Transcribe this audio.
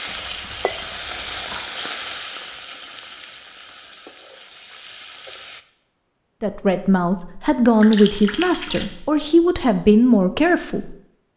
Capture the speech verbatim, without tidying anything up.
That Redmouth had gone with his master, or he would have been more careful.